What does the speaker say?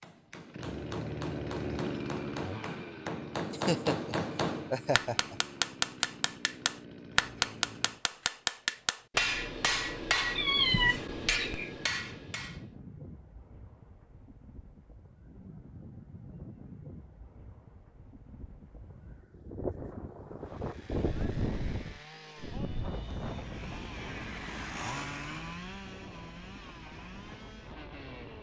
(no speech)